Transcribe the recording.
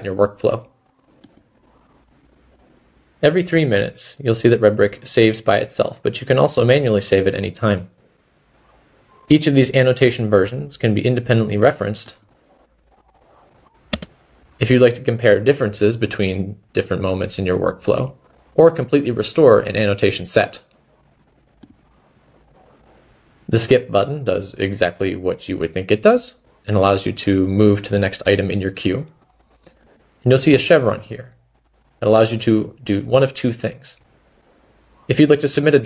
your workflow. Every 3 minutes, you'll see that Redbrick saves by itself, but you can also manually save at any time. Each of these annotation versions can be independently referenced. If you'd like to compare differences between different moments in your workflow, or completely restore an annotation set. The skip button does exactly what you would think it does, and allows you to move to the next item in your queue. And you'll see a chevron here that allows you to do one of two things. If you'd like to submit a